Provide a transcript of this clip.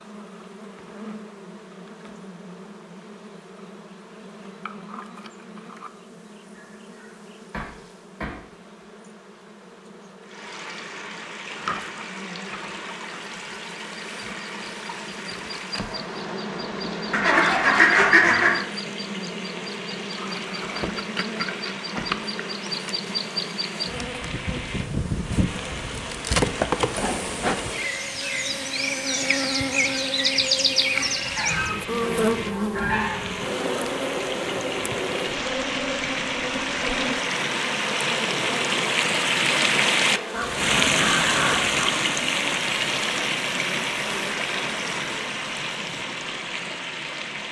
(no speech)